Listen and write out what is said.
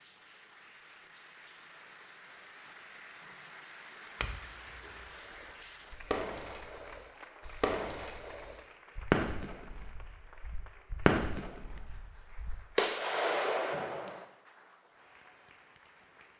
(no speech)